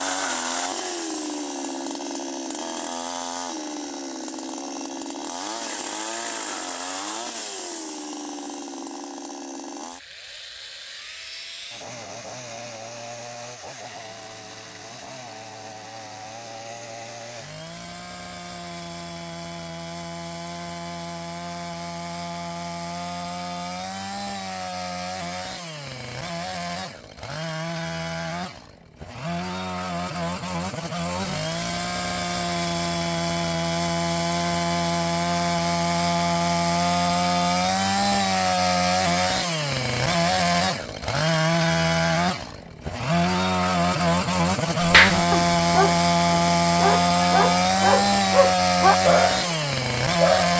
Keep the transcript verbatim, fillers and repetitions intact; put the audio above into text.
(no speech)